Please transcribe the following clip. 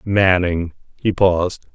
Manning. He paused.